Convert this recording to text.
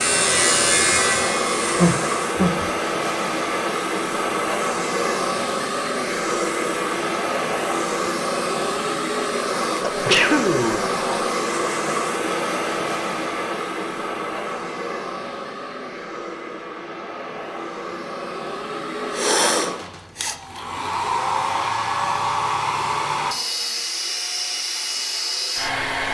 (no speech)